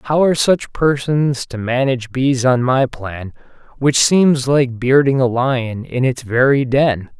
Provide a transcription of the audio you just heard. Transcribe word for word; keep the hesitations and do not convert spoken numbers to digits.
How are such persons to manage bees on my plan, which seems like bearding a lion in its very den?